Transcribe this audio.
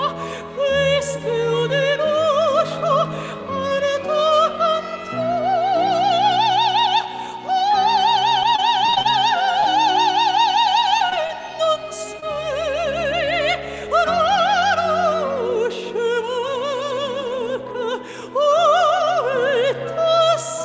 (no speech)